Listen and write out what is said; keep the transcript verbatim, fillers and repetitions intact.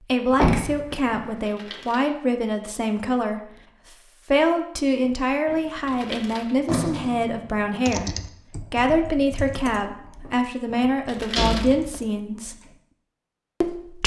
A black silk cap with a wide ribbon of the same color failed to entirely hide a magnificent head of brown hair, gathered beneath her cap after the manner of the Waldensians.